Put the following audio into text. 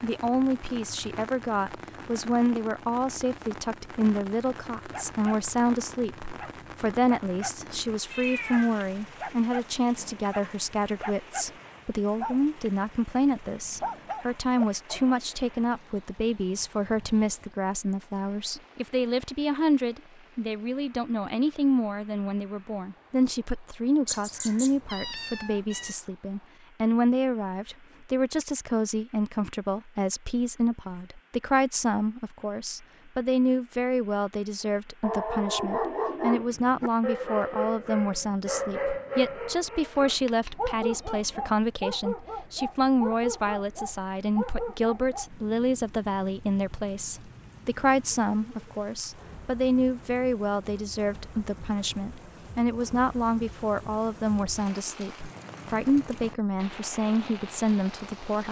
The only peace she ever got was when they were all safely tucked in their little cots and were sound asleep, for then at least she was free from worry and had a chance to gather her scattered wits. But the old woman did not complain at this. Her time was too much taken up with the babies for her to miss the grass and the flowers. "If they live to be 100, they really don't know anything more than when they were born." Then she put 3 new cots in the new part for the babies to sleep in, and when they arrived they were just as cozy and comfortable as peas in a pod. They cried some, of course, but they knew very well they deserved the punishment, and it was not long before all of them were sound asleep. Yet just before she left Patty's Place for convocation, she flung Roy's violets aside and put Gilbert's lilies of the valley in their place. They cried some, of course, but they knew very well they deserved the punishment, and it was not long before all of them were sound asleep. Frightened the baker man for saying he would send them to the poorhouse.